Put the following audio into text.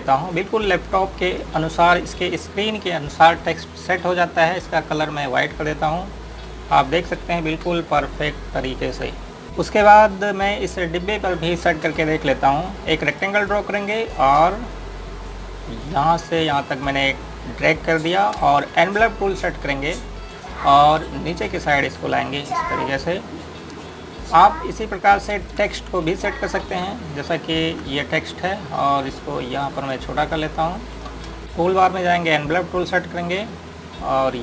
बिल्कुल लैपटॉप के अनुसार, इसके स्क्रीन के अनुसार टेक्स्ट सेट हो जाता है। इसका कलर मैं वाइट कर देता हूँ। आप देख सकते हैं बिल्कुल परफेक्ट तरीके से। उसके बाद मैं इस डिब्बे पर भी सेट करके देख लेता हूँ। एक रेक्टेंगल ड्रॉ करेंगे और यहाँ से यहाँ तक मैंने ड्रैग कर दिया और एनवेलप टूल सेट करेंगे और नीचे की साइड इसको लाएंगे इस तरीके से। आप इसी प्रकार से टेक्स्ट को भी सेट कर सकते हैं, जैसा कि ये टेक्स्ट है और इसको यहाँ पर मैं छोटा कर लेता हूँ। टूल बार में जाएंगे, एनवेलप टूल सेट करेंगे और